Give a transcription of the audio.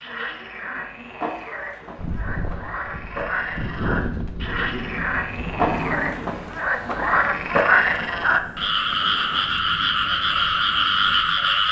(no speech)